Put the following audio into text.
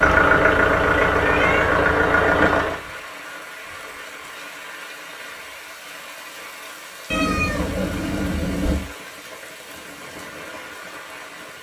(no speech)